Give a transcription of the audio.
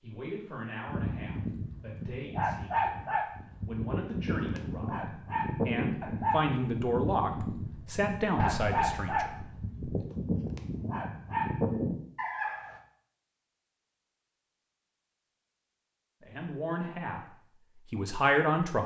He waited for an hour and a half, but days seemed to him, when one of the journeymen arrived, and, finding the door locked, sat down beside the stranger. And worn half, he was hired on trial.